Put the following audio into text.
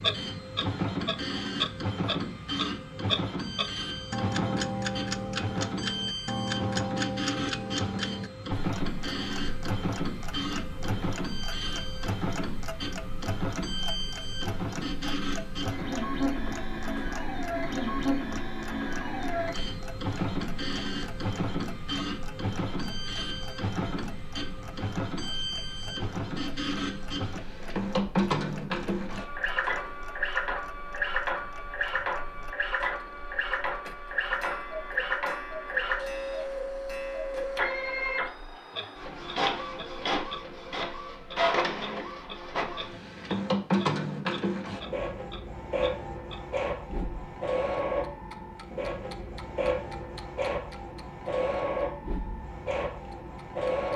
(no speech)